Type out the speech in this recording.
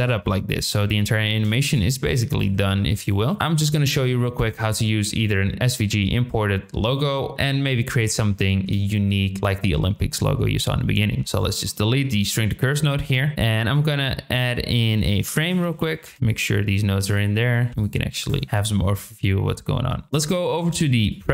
setup like this. So the entire animation is basically done, if you will. I'm just going to show you real quick how to use either an SVG imported logo and maybe create something unique like the Olympics logo you saw in the beginning. So let's just delete the string to curves node here, and I'm going to add in a frame real quick. Make sure these nodes are in there, and we can actually have some overview of what's going on. Let's go over to the